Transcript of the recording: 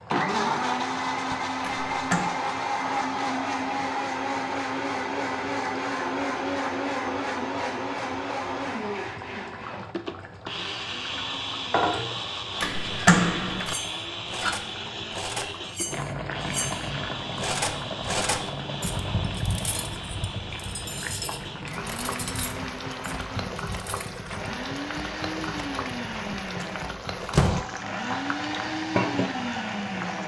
(no speech)